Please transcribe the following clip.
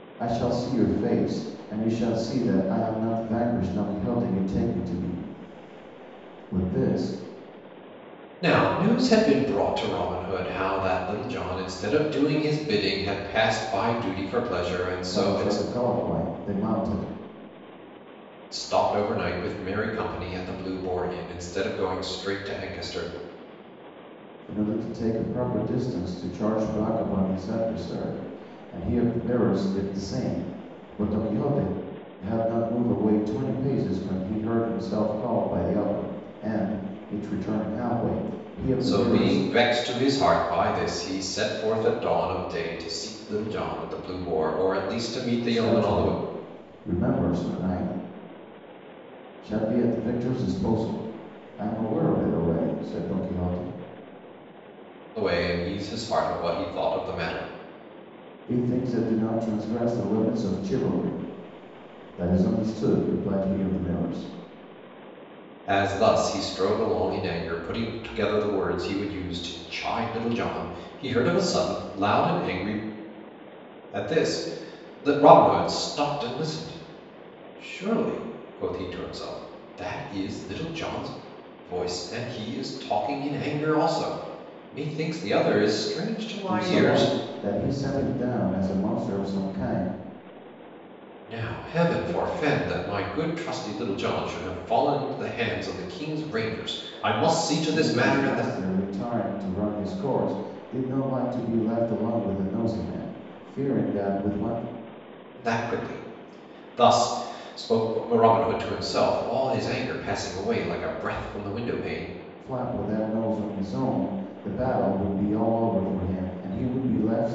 I shall see your face, and you shall see that I am not vanquished nor beheld you take me to me. With this. Now, news had been brought to Robin Hood how that Little John, instead of doing his bidding, had passed by duty for pleasure, and so they mounted. Stopped overnight with merry company at the Blue Boar Inn, instead of going straight to Ancaster. In order to take a proper distance to charge back upon his adversary, and he of the bearers did the same. But Don Quixote had not moved away 20 paces when he heard himself called by the other, and, each returning halfway, so being vexed to his heart by this, he set forth at dawn of day to seek Little John at the Blue Boar, or at least to meet the yeoman on the way. Remember, Sir Knight, shall be at the victor's disposal. I am aware of it already, said Don Quixote. Away and ease his heart of what he thought of the matter. He thinks that do not transgress the limits of chivalry. That is understood, replied he of the bearers. As thus he strode along in anger, putting together the words he would use to chide Little John, he heard of a sudden, loud and angry. At this, that Robin Hood stopped and listened. Surely, quoth he to himself, that is Little John's voice, and he is talking in anger also. Methinks the other is strange to my ears. That he set him down as a monster of some kind. Now, heaven forfend that my good trusty Little John should have fallen into the hands of the king's rangers. I must see to this matter that retiring to run his course, did not like to be left alone with the nosy man, fearing that with one that quickly. Thus spoke Robin Hood to himself, all his anger passing away like a breath from the window pane. Flap with that nose on his own, the battle would be all over for him, and he would be left